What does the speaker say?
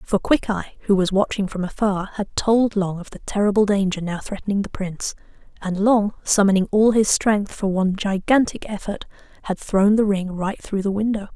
for Quickeye, who was watching from afar, had told Long of the terrible danger now threatening the prince, and Long, summoning all his strength for one gigantic effort, had thrown the ring right through the window.